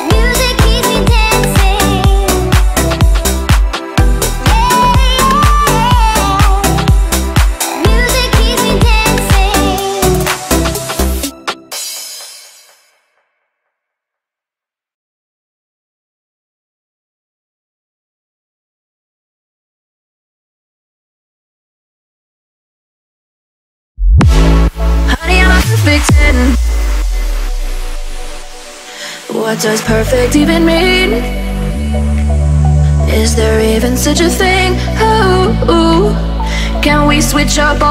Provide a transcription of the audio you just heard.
What does perfect even mean? Is there even such a thing? Oh, can we switch up all